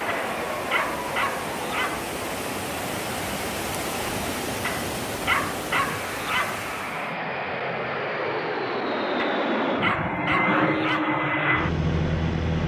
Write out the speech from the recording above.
(no speech)